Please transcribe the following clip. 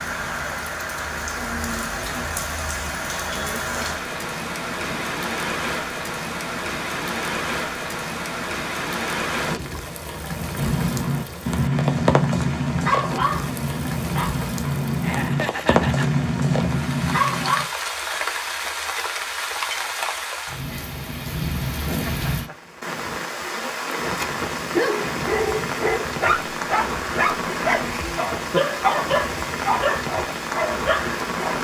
(no speech)